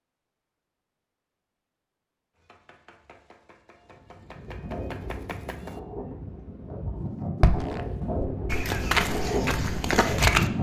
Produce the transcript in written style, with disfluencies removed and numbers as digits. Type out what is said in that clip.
(no speech)